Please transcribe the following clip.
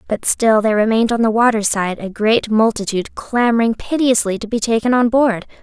But still there remained on the water side a great multitude clamoring piteously to be taken on board,